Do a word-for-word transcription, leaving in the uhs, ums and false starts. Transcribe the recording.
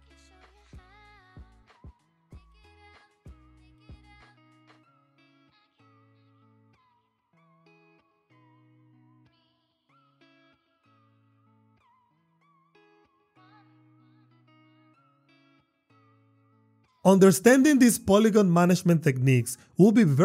Understanding these polygon management techniques will be very